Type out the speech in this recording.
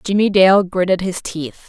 Jimmy Dale gritted his teeth.